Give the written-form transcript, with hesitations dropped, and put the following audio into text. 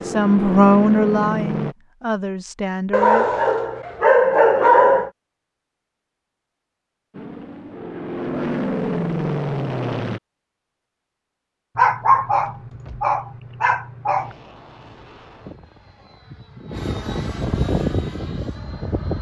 Some prone or lying, others stand erect.